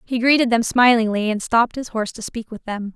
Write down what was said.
He greeted them smilingly and stopped his horse to speak with them.